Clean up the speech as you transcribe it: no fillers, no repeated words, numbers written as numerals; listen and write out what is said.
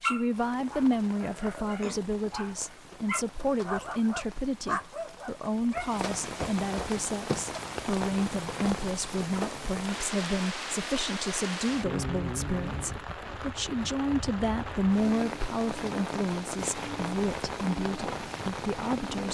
She revived the memory of her father's abilities and supported with intrepidity her own cause and that of her sex. Her rank of empress would not perhaps have been sufficient to subdue those bold spirits, but she joined to that the more powerful influences of wit and beauty. The arbiters